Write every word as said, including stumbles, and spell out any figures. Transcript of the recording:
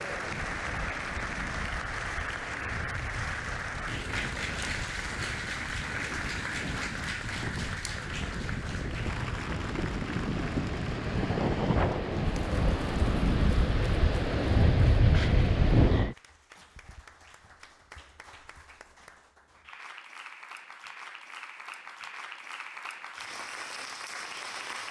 (no speech)